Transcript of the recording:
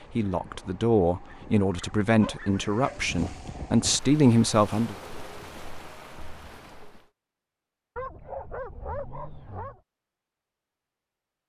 He locked the door in order to prevent interruption, and stealing himself under...